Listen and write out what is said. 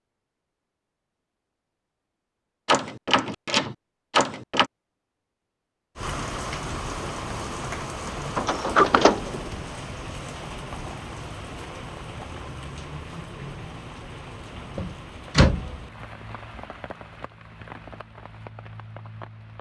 (no speech)